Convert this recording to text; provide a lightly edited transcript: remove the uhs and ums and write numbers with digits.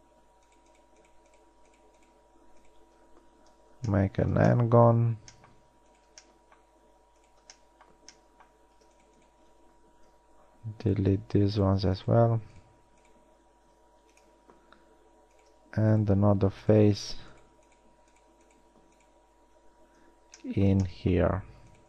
make an n-gon. Delete these ones as well, and another face in here.